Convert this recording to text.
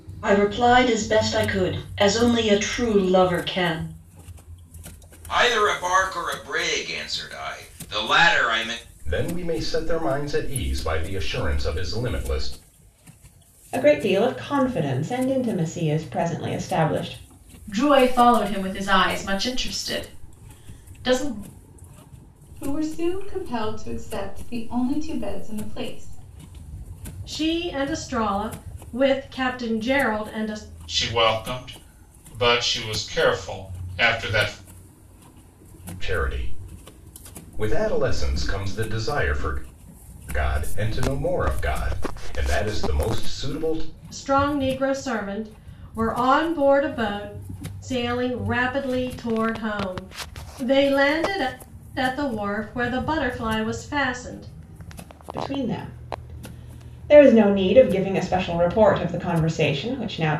I replied as best I could, as only a true lover can. Either a bark or a brig, answered I. The latter I meant. Then we may set their minds at ease by the assurance of his limitless. A great deal of confidence and intimacy is presently established. Joy followed him with his eyes, much interested. Who were soon compelled to accept the only 2 beds in the place. She and Estralla, with Captain Gerald and She welcomed, but she was careful after that. Charity. With adolescence comes the desire for God and to know more of God, and that is the most suitable. Strong Negro servant were on board a boat sailing rapidly toward home. They landed at the wharf where the Butterfly was fastened between them. There is no need of giving a special report of the conversation which now